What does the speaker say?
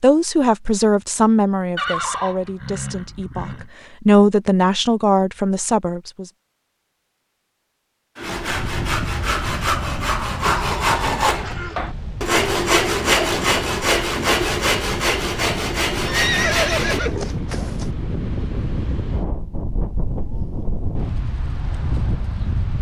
Those who have preserved some memory of this already distant epoch know that the National Guard from the suburbs was